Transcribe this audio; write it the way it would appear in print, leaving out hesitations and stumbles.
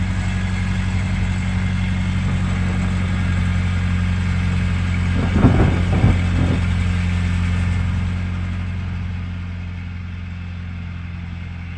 (no speech)